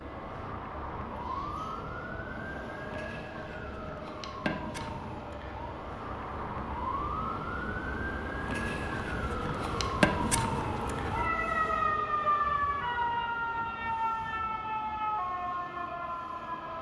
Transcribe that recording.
(no speech)